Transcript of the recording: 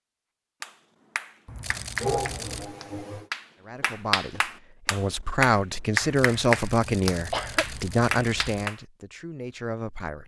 A radical body, and was proud to consider himself a buccaneer, did not understand the true nature of a pirate.